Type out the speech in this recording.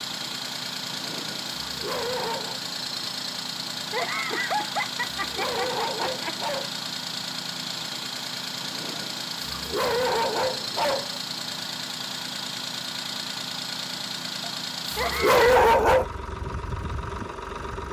(no speech)